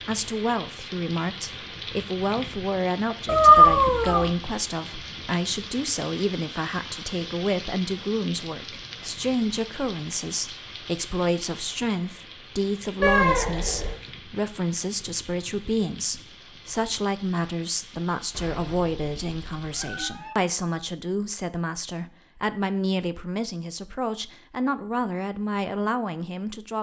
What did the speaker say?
"As to wealth," he remarked, "if wealth were an object that I could go in quest of, I should do so even if I had to take a whip and do groom's work. Strange occurrences, exploits of strength, deeds of lawlessness, references to spiritual beings, such like matters the master avoided in conversation." "Why so much ado," said the master, "at my merely permitting his approach, and not rather at my allowing him to drop